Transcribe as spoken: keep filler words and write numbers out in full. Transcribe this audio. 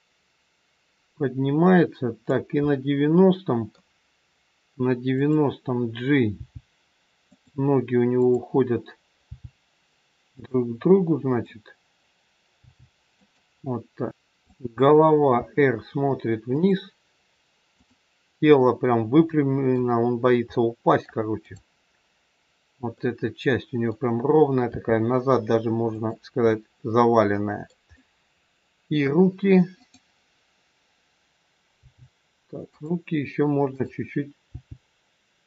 поднимается. Так, и на девяностом, на девяностом G ноги у него уходят друг к другу, значит. Вот так. Голова R смотрит вниз. Тело прям выпрямлено, он боится упасть, короче. Вот эта часть у него прям ровная такая, назад даже можно сказать заваленная. И руки. Так, руки еще можно чуть-чуть